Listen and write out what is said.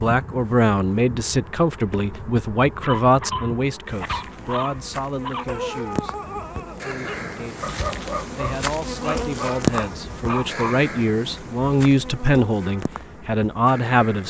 black or brown, made to sit comfortably, with white cravats and waistcoats, broad, solid-looking shoes. They had all slightly bald heads, from which the right ears, long used to pen-holding, had an odd habit of